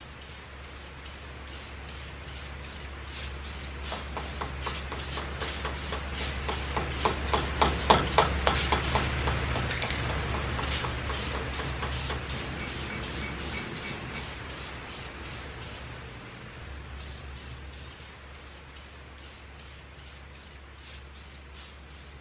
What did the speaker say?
(no speech)